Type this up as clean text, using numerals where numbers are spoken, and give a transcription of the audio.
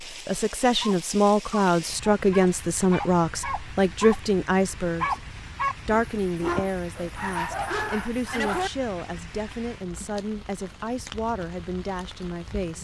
A succession of small clouds struck against the summit rocks like drifting icebergs, darkening the air as they passed and producing a chill as definite and sudden as if ice water had been dashed in my face.